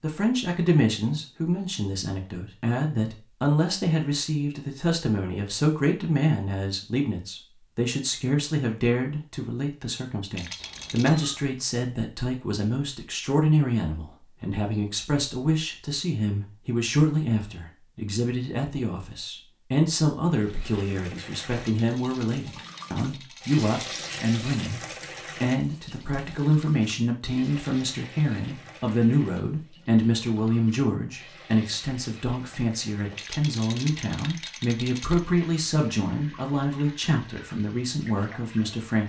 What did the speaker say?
The French academicians who mention this anecdote add that unless they had received the testimony of so great a man as Leibniz, they should scarcely have dared to relate the circumstance. The magistrate said that Tyche was a most extraordinary animal, and having expressed a wish to see him, he was shortly after exhibited at the office, and some other peculiarities respecting him were related. John, Ulot, and Brennan, and to the practical information obtained from Mr. Heron of the New Road, and Mr. William George, an extensive dog fancier at Kensal, Newtown, may be appropriately subjoined a lively chapter from the recent work of Mr. Frank